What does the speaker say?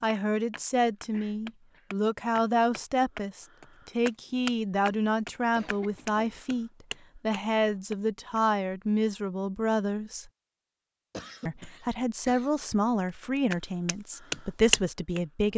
I heard it said to me, 'Look how thou steppest; take heed thou do not trample with thy feet the heads of the tired, miserable brothers.'" Had several smaller free entertainments, but this was to be a big